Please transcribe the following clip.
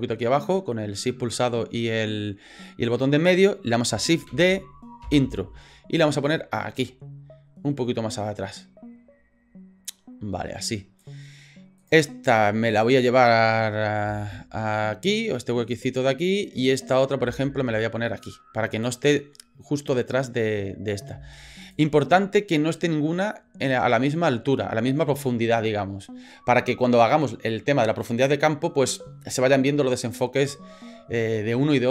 aquí abajo con el Shift pulsado y el botón de en medio, le damos a Shift D, intro, y le vamos a poner aquí, un poquito más atrás. Vale, así. Esta me la voy a llevar aquí, o este huequecito de aquí, y esta otra, por ejemplo, me la voy a poner aquí, para que no esté justo detrás de esta. Importante que no esté ninguna a la misma altura, a la misma profundidad, digamos, para que cuando hagamos el tema de la profundidad de campo, pues se vayan viendo los desenfoques de uno y de otro.